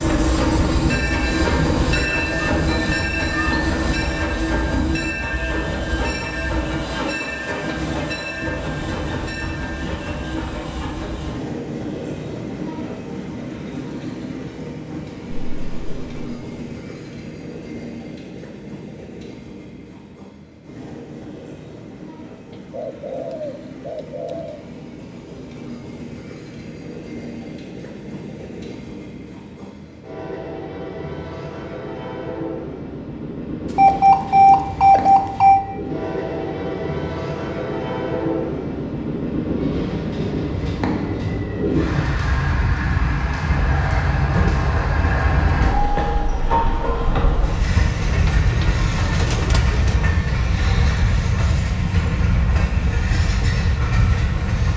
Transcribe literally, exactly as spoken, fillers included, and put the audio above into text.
(no speech)